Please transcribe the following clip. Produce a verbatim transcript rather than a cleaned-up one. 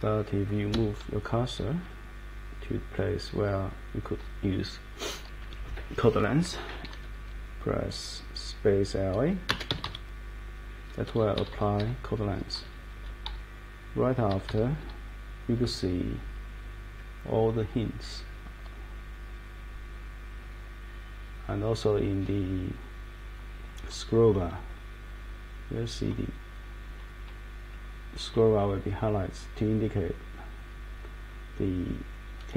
But if you move your cursor to the place where you could use total length, press space L A. That will apply total length. Right after, you will see all the hints, and also in the scroll bar, you'll see the scroll bar will be highlighted to indicate the